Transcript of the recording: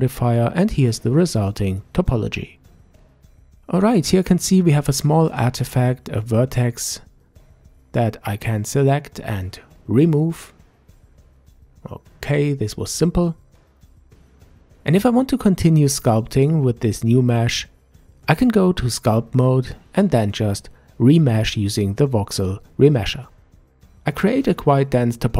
modifier, and here's the resulting topology. Alright, here you can see we have a small artifact, a vertex that I can select and remove. Okay, this was simple. And if I want to continue sculpting with this new mesh, I can go to sculpt mode and then just remesh using the voxel remesher. I create a quite dense topology